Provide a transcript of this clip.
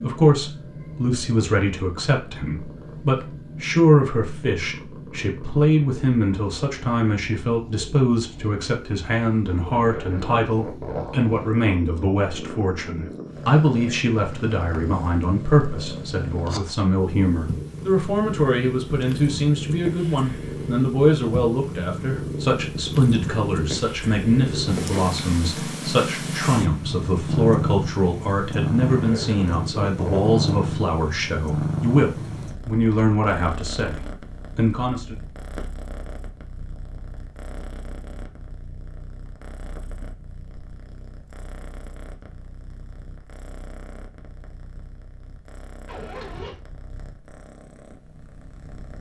Of course, Lucy was ready to accept him, but sure of her fish, she played with him until such time as she felt disposed to accept his hand and heart and title, and what remained of the West fortune. "I believe she left the diary behind on purpose," said Gore with some ill humor. "The reformatory he was put into seems to be a good one, and the boys are well looked after." Such splendid colors, such magnificent blossoms, such triumphs of the floricultural art had never been seen outside the walls of a flower show. You will, when you learn what I have to say. And Coniston...